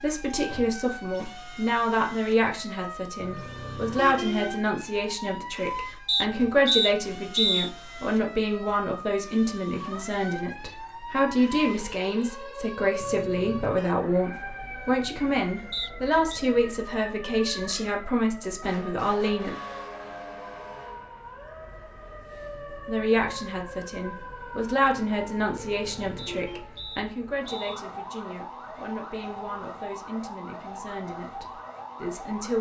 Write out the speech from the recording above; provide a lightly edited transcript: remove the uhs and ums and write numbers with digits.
This particular sophomore, now that the reaction had set in, was loud in her denunciation of the trick, and congratulated Virginia on not being one of those intimately concerned in it. "How do you do, Miss Gaines?" said Grace civilly, but without warmth. "Won't you come in?" The last 2 weeks of her vacation she had promised to spend with Arline. The reaction had set in, was loud in her denunciation of the trick, and congratulated Virginia on not being one of those intimately concerned in it, until